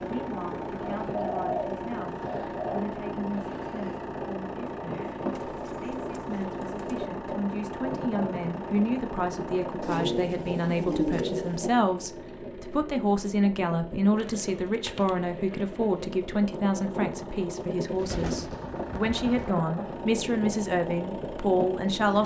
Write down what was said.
Meanwhile, the Count's arrived in town. It had taken him 6 minutes to perform his move. These 6 minutes were sufficient to induce 20 young men, who knew the price of the equipage they had been unable to purchase themselves, to put their horses in a gallop in order to see the rich foreigner who could afford to give 20,000 francs apiece for his horses. When she had gone, Mr. and Mrs. Irving, Paul and Charlotte